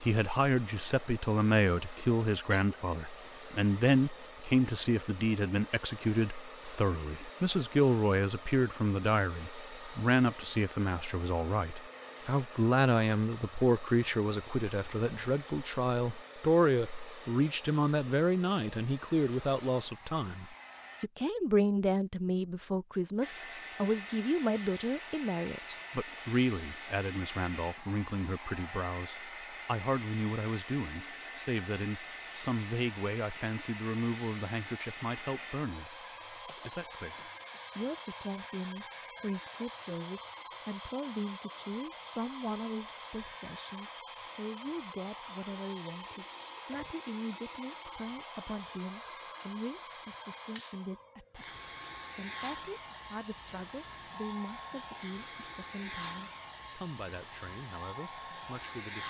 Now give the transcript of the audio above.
he had hired Giuseppe Tolomeo to kill his grandfather, and then came to see if the deed had been executed thoroughly. Mrs. Gilroy, as appeared from the diary, ran up to see if the master was all right. "How glad I am that the poor creature was acquitted after that dreadful trial. Doria reached him on that very night, and he cleared without loss of time." "You can bring them to me before Christmas. I will give you my daughter in marriage." "But really," added Miss Randolph, wrinkling her pretty brows, "I hardly knew what I was doing, save that in some vague way I fancied the removal of the handkerchief might help Bernard. Is that clear?" "You also thanked him for his good service and told him to choose some one of his possessions, so he would get whatever he wanted. Mattie immediately sprang upon him and wreaked assisting in the attack. When after a hard struggle they mastered him a second time." "Come by that train, however, much to the